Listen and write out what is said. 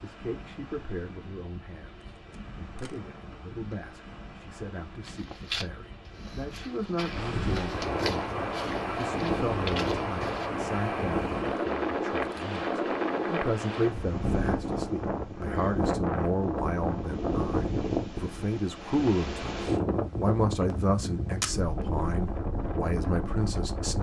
This cake she prepared with her own hands, and putting it in a little basket, she set out to seek the fairy. Now she was not used to anything. She soon felt very tired and sank down and presently fell fast asleep. My heart is still more wild than mine, for fate is cruel and tough. Why must I thus in exile pine? Why is my princess